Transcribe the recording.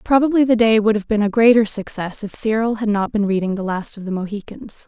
Probably the day would have been a greater success if Cyril had not been reading The Last of the Mohicans.